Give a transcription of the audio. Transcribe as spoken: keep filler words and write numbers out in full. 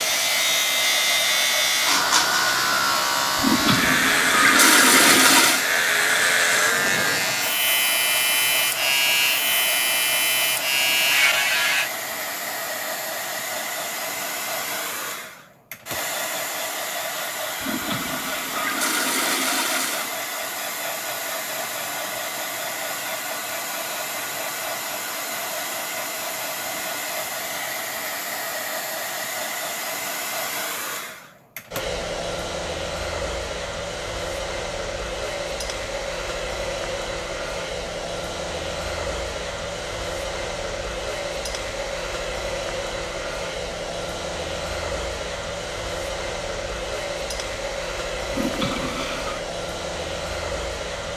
(no speech)